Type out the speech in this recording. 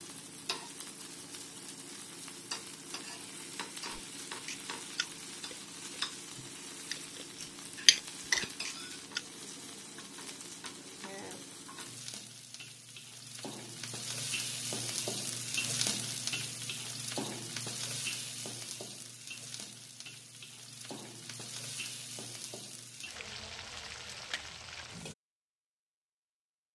(no speech)